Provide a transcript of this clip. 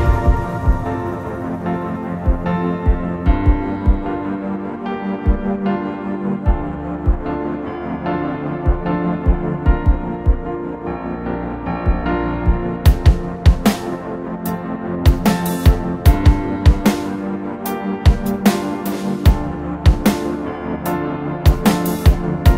(no speech)